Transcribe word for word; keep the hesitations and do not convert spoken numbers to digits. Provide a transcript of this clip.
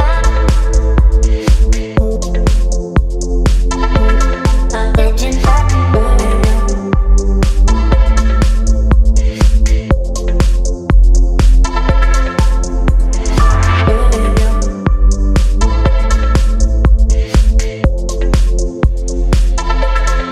(no speech)